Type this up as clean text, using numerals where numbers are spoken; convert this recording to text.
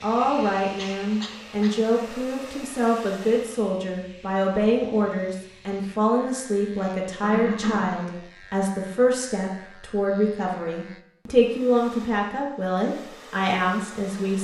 All right, ma'am. And Joe proved himself a good soldier by obeying orders and falling asleep like a tired child as the first step toward recovery. Take you long to pack up, will it? I asked as we